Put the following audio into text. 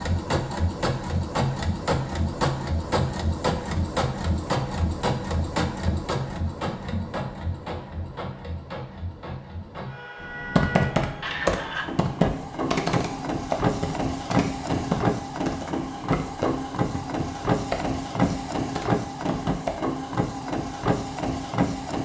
(no speech)